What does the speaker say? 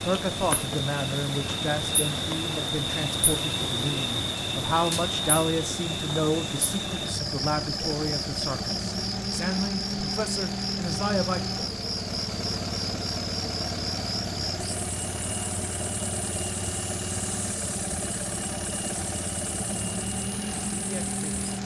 Urca thought of the manner in which Jasper and he had been transported to the moon, of how much Dahlia seemed to know of the secrets of the laboratory of the Sarkis. Stanley, the Professor, and Isaiah Bite.